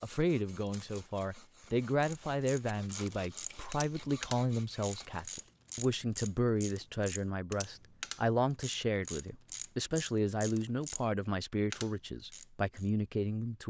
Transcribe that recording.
afraid of going so far, they gratify their vanity by privately calling themselves Catholic. Wishing to bury this treasure in my breast, I long to share it with you, especially as I lose no part of my spiritual riches by communicating them to